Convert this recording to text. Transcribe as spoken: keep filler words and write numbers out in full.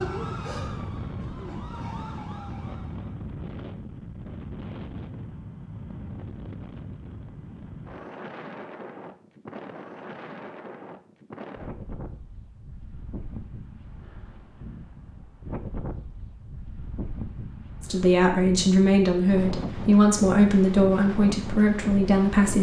The outrage had remained unheard. He once more opened the door and pointed peremptorily down the passage.